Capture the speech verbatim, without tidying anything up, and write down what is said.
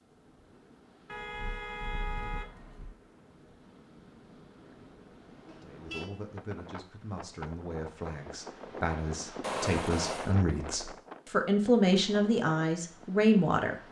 It was all that the villagers could muster in the way of flags, banners, tapers, and wreaths. For inflammation of the eyes, rainwater.